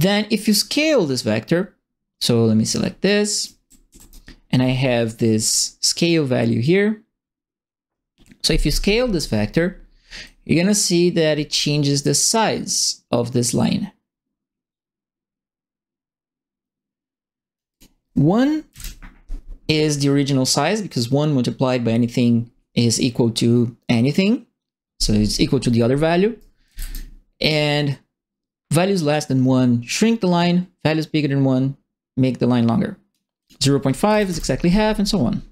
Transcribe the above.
Then if you scale this vector, so let me select this, and I have this scale value here. So if you scale this vector, you're gonna see that it changes the size of this line. One is the original size, because 1 multiplied by anything is equal to anything. So it's equal to the other value. And values less than 1 shrink the line, values bigger than 1 make the line longer. 0.5 is exactly half, and so on.